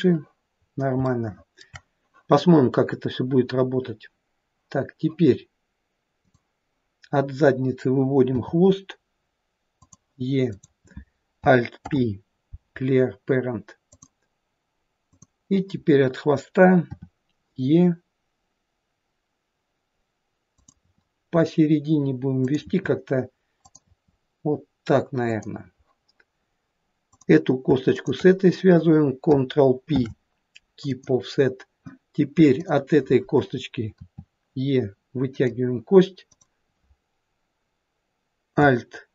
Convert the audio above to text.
Нормально. Посмотрим, как это все будет работать. Так, теперь от задницы выводим хвост. E, Alt-P, Clear Parent. И теперь от хвоста E посередине будем вести как-то вот так, наверное. Эту косточку с этой связываем. Ctrl-P, Keep Offset. Теперь от этой косточки E вытягиваем кость. Alt